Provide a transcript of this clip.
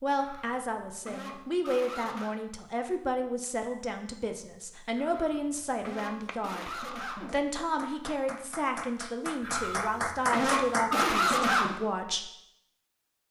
Well, as I was saying, we waited that morning till everybody was settled down to business, and nobody in sight around the yard. Then Tom, he carried the sack into the lean-to, whilst I stood off a piece to keep watch.